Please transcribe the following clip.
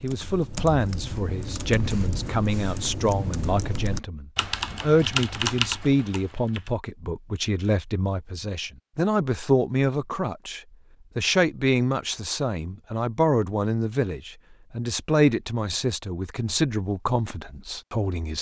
He was full of plans for his gentleman's coming out strong and like a gentleman, urged me to begin speedily upon the pocket-book which he had left in my possession. Then I bethought me of a crutch, the shape being much the same, and I borrowed one in the village, and displayed it to my sister with considerable confidence, holding his